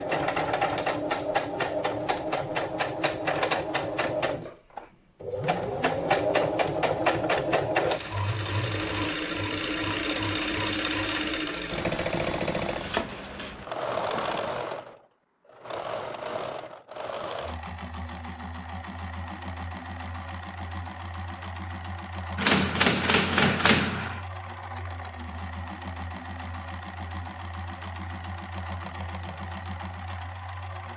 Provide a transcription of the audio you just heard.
(no speech)